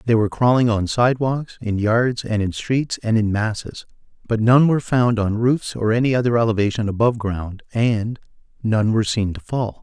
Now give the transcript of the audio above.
They were crawling on sidewalks, in yards, and in streets, and in masses. But none were found on roofs or any other elevation above ground, and none were seen to fall.